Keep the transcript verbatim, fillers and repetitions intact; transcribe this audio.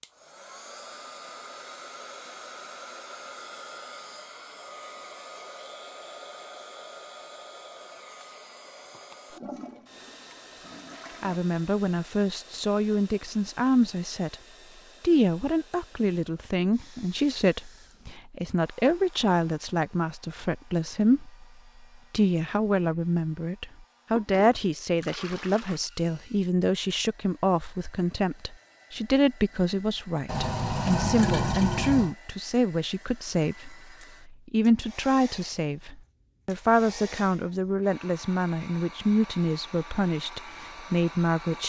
I remember when I first saw you in Dixon's arms, I said, "Dear, what an ugly little thing." And she said, "It's not every child that's like Master Fred, bless him." Dear, how well I remember it. How dared he say that he would love her still, even though she shook him off with contempt. She did it because it was right, and simple and true to save where she could save, even to try to save. Her father's account of the relentless manner in which mutineers were punished made Margaret